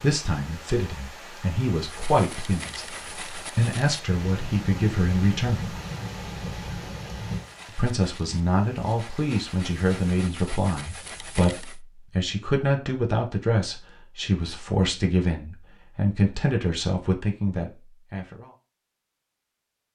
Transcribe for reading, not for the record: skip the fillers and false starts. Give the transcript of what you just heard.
This time it fitted him, and he was quite in it, and asked her what he could give her in return. The princess was not at all pleased when she heard the maiden's reply, but as she could not do without the dress, she was forced to give in, and contented herself with thinking that, after all,